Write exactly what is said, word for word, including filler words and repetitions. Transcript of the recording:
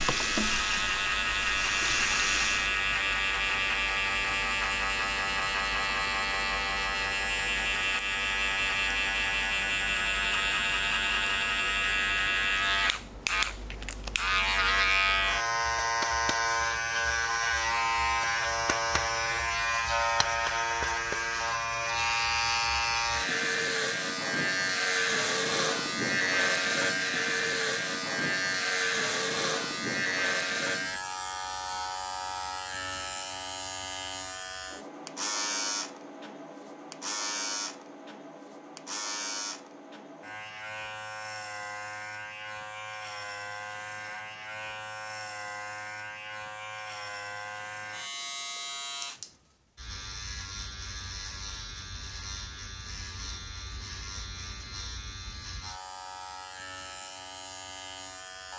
(no speech)